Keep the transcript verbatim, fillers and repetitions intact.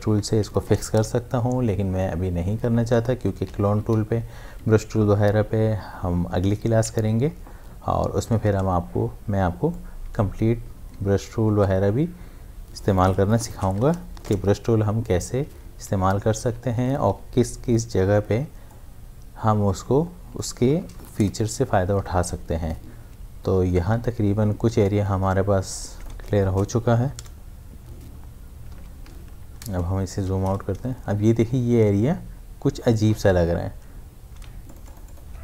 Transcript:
Tool से इसको fix कर सकता हूँ, लेकिन मैं अभी नहीं करना चाहता क्योंकि क्लोन टूल पे, ब्रश टूल वगैरह पे हम अगली क्लास करेंगे और उसमें फिर हम आपको मैं आपको कंप्लीट ब्रश टूल वगैरह भी इस्तेमाल करना सिखाऊंगा कि ब्रश टूल हम कैसे इस्तेमाल कर सकते हैं और किस किस जगह पे हम उसको उसके फीचर से फ़ायदा उठा सकते हैं। तो यहाँ तकरीबन कुछ एरिया हमारे पास क्लियर हो चुका है। अब हम इसे जूम आउट करते हैं। अब ये देखिए ये एरिया कुछ अजीब सा लग रहा है।